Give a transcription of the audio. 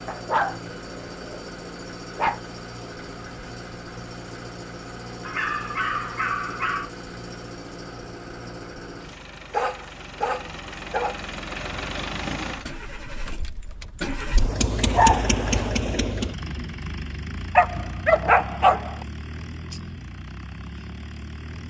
(no speech)